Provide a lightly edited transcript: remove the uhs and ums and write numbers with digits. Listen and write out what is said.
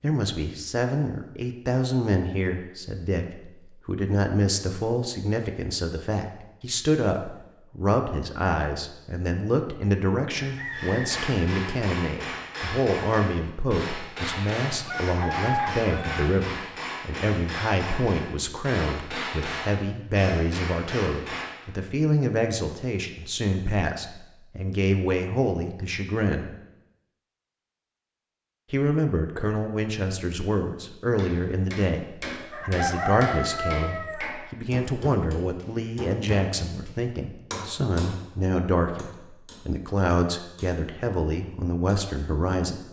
"There must be 7,000 or 8,000 men here," said Dick, who did not miss the full significance of the fact. He stood up, rubbed his eyes, and then looked in the direction whence came the cannonade. The whole army of Pope was massed along the left bank of the river, and every high point was crowned with heavy batteries of artillery. But the feeling of exultation soon passed, and gave way wholly to chagrin. He remembered Colonel Winchester's words earlier in the day, and as the darkness came he began to wonder what Lee and Jackson were thinking. The sun now darkened, and the clouds gathered heavily on the western horizon.